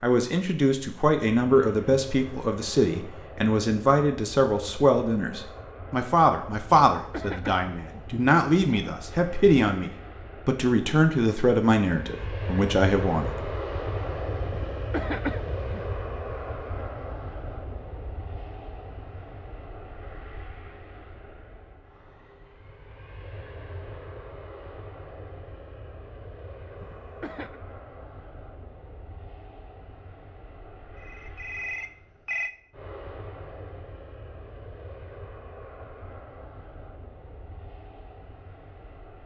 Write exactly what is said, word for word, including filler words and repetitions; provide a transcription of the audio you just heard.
I was introduced to quite a number of the best people of the city, and was invited to several swell dinners. "My father, my father," said the dying man, "do not leave me thus. Have pity on me." But to return to the thread of my narrative, from which I have wandered.